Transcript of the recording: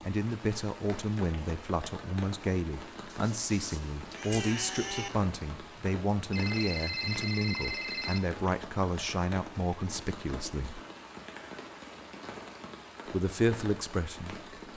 and in the bitter autumn wind they flutter almost gaily, unceasingly, all these strips of bunting, they wanton in the air, intermingle, and their bright colours shine out more conspicuously. With a fearful expression,